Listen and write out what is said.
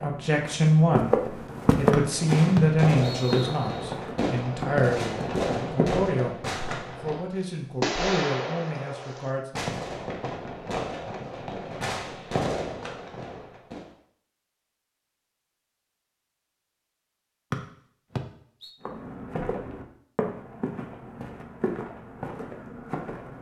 Objection 1. It would seem that an angel is not entirely incorporeal. For what is incorporeal only as regards